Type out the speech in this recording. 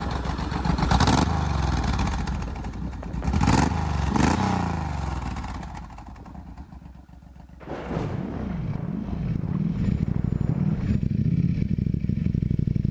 (no speech)